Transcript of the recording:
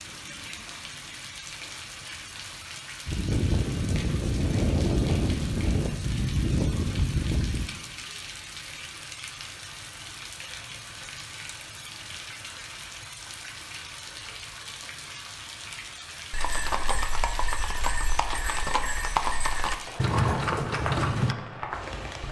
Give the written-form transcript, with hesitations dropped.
(no speech)